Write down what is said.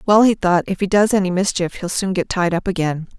Well, he thought, if he does any mischief, he'll soon get tied up again.